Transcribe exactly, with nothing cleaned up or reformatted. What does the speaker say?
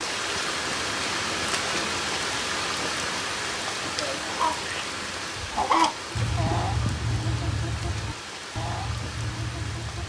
(no speech)